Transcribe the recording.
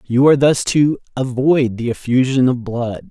You are thus to avoid the effusion of blood.